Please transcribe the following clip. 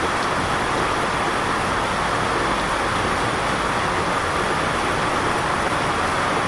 (no speech)